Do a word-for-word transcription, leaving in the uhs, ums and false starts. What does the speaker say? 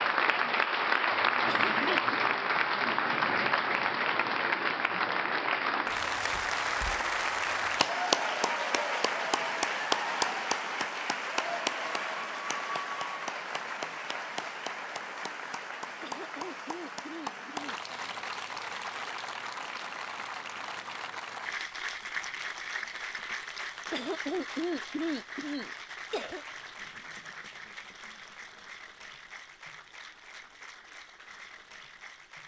(no speech)